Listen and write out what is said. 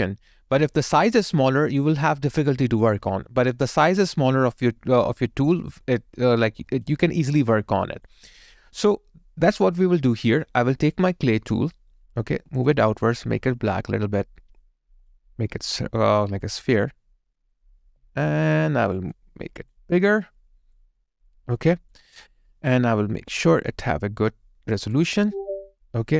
function. But if the size is smaller, you will have difficulty to work on. But if the size is smaller of your tool, you can easily work on it. So that's what we will do here. I will take my clay tool, okay, move it outwards, make it black a little bit, make it like a sphere, and I will make it bigger, okay, and I will make sure it have a good resolution, okay.